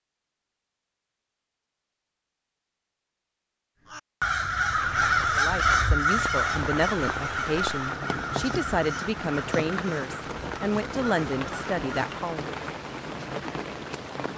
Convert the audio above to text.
Her life had some useful and benevolent occupation. She decided to become a trained nurse and went to London to study that calling.